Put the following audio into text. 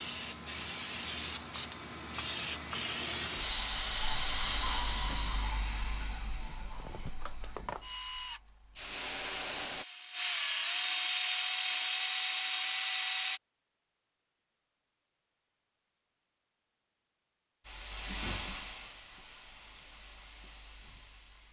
(no speech)